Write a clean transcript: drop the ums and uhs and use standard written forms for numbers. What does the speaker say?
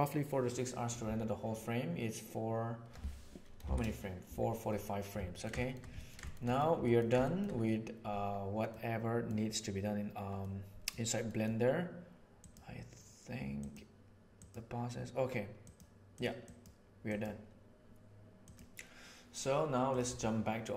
Roughly 46 hours to render the whole frame is for how many frames? 445 frames. Okay, now we are done with whatever needs to be done in inside Blender. I think the process. Okay, yeah, we are done. So now let's jump back to